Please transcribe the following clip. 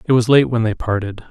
It was late when they parted.